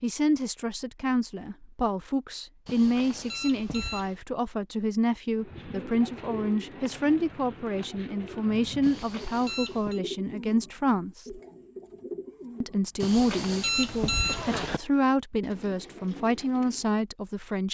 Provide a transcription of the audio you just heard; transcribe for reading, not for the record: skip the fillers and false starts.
He sent his trusted counselor, Paul Fuchs, in May 1685 to offer to his nephew, the Prince of Orange, his friendly cooperation in the formation of a powerful coalition against France. And still more the English people had throughout been averse from fighting on the side of the French